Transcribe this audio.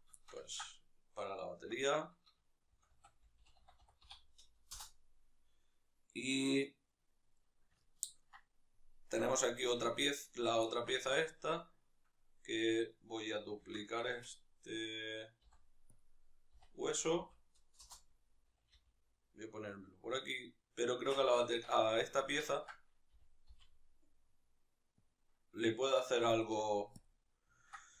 pues para la batería. Y tenemos aquí otra pieza, la otra pieza esta, que voy a duplicar este hueso. Voy a ponérmelo por aquí, pero creo que a esta pieza le puedo hacer algo